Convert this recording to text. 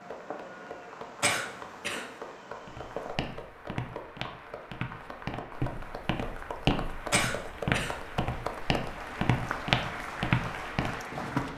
(no speech)